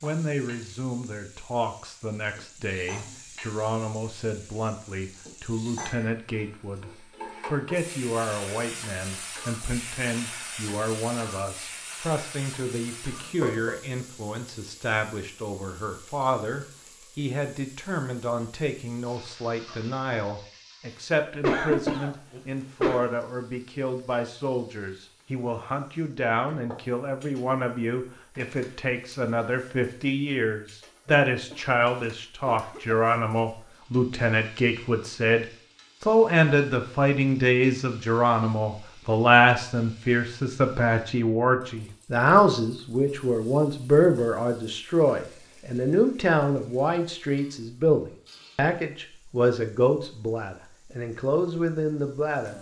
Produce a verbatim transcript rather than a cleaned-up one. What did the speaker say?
When they resumed their talks the next day, Geronimo said bluntly to Lieutenant Gatewood, "Forget you are a white man and pretend you are one of us." Trusting to the peculiar influence established over her father, he had determined on taking no slight denial. "Accept imprisonment in Florida or be killed by soldiers. He will hunt you down and kill every one of you if it takes another fifty years. "That is childish talk, Geronimo," Lieutenant Gatewood said. So ended the fighting days of Geronimo, the last and fiercest Apache war chief. The houses, which were once Berber, are destroyed, and a new town of wide streets is building. The package was a goat's bladder, and enclosed within the bladder